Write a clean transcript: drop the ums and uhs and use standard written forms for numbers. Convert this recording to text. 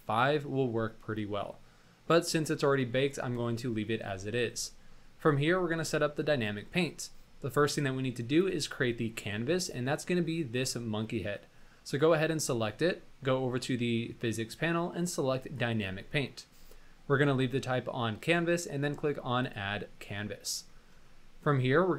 5 will work pretty well. But since it's already baked, I'm going to leave it as it is. From here, we're going to set up the dynamic paints. The first thing that we need to do is create the canvas, and that's going to be this monkey head. So go ahead and select it, go over to the physics panel and select dynamic paint. We're going to leave the type on canvas and then click on add canvas. From here, we're